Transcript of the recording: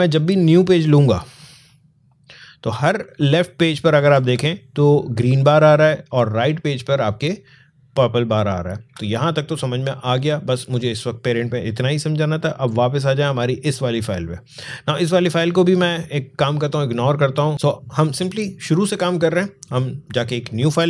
मैं जब भी न्यू पेज लूँगा तो हर लेफ़्ट पेज पर अगर आप देखें तो ग्रीन बार आ रहा है और राइट पेज पर आपके पर्पल बार आ रहा है। तो यहाँ तक तो समझ में आ गया, बस मुझे इस वक्त पेरेंट में इतना ही समझाना था। अब वापस आ जाए हमारी इस वाली फाइल पे। ना इस वाली फाइल को भी मैं एक काम करता हूँ, इग्नोर करता हूँ। सो हम सिंपली शुरू से काम कर रहे हैं। हम जाके एक न्यू फाइल